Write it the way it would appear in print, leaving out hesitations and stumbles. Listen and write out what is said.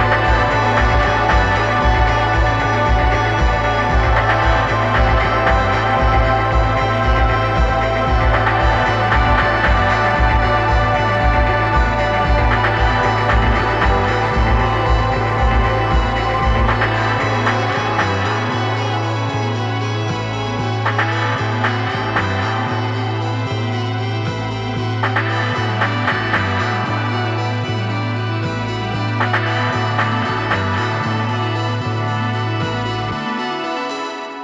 (no speech)